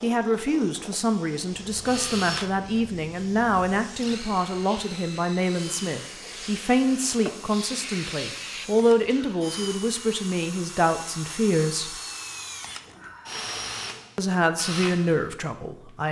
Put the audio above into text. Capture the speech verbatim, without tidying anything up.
He had refused for some reason to discuss the matter that evening, and now, enacting the part allotted him by Nayland Smith, he feigned sleep consistently, although at intervals he would whisper to me his doubts and fears. He had severe nerve trouble. I